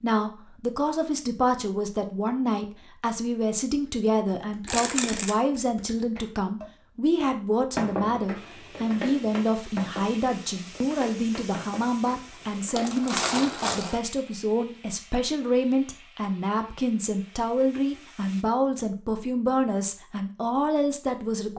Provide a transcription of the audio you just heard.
Now, the cause of his departure was that one night, as we were sitting together and talking of wives and children to come, we had words on the matter, and we went off in high dudgeon. Nur al-Din to the hammam bath and sent him a suit of the best of his own, a special raiment, and napkins and towelry and bowls and perfume burners and all else that was required.